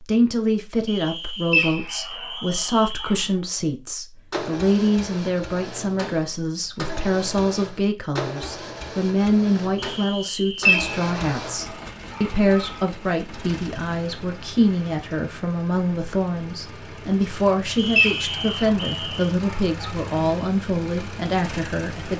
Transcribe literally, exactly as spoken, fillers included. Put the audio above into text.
daintily fitted-up rowboats with soft-cushioned seats, the ladies in their bright summer dresses with parasols of gay colours, the men in white flannel suits and straw hats. Three pairs of bright beady eyes were keening at her from among the thorns, and before she had reached the fender, the little pigs were all unfolded and after her at the